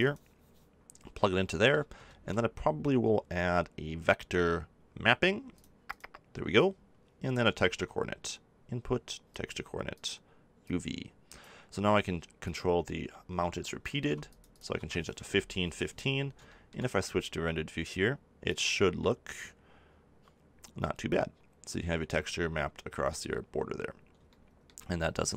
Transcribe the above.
here, plug it into there, and then I probably will add a vector mapping. There we go. And then a texture coordinate. Input, texture coordinate, UV. So now I can control the amount it's repeated. So I can change that to 15, 15. And if I switch to rendered view here, it should look not too bad. So you have your texture mapped across your border there. And that doesn't